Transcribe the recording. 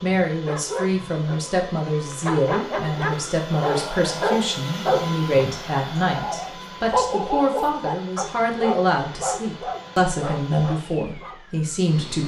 Mary was free from her stepmother's zeal and her stepmother's persecution, at any rate at night. But the poor father was hardly allowed to sleep, less of him than before. He seemed to